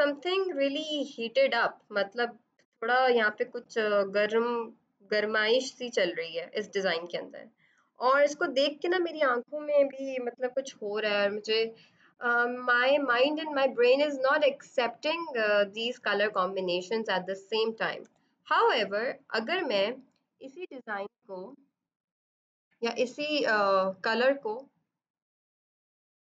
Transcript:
Something really heated up, मतलब थोड़ा यहाँ पे कुछ गरमाइश सी चल रही है इस डिज़ाइन के अंदर। और इसको देख के ना मेरी आंखों में भी मतलब कुछ हो रहा है, मुझे my mind and my brain is not accepting these color combinations at the same time. However, अगर मैं इसी डिज़ाइन को या इसी कलर को